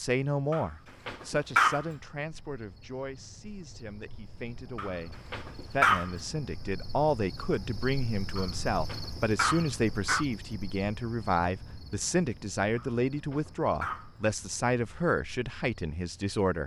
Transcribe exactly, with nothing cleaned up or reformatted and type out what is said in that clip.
say no more. Such a sudden transport of joy seized him that he fainted away. Fetnah and the syndic did all they could to bring him to himself, but as soon as they perceived he began to revive, the syndic desired the lady to withdraw, lest the sight of her should heighten his disorder.